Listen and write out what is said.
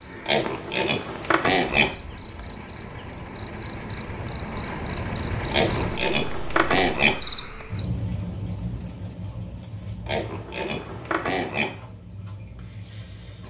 (no speech)